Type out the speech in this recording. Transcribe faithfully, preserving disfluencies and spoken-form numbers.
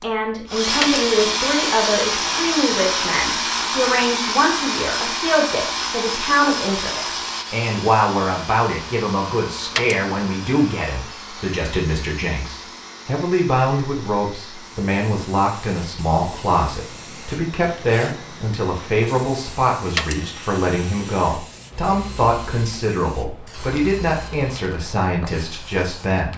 and in company with three other extremely rich men, he arranged once a year a field day for the town of Interlace. And while we're about it, give him a good scare when we do get him, suggested Mister Jenks. Heavily bound with ropes, the man was locked in a small closet, to be kept there until a favorable spot was reached for letting him go. Tom thought considerable, but he did not answer the scientist just then.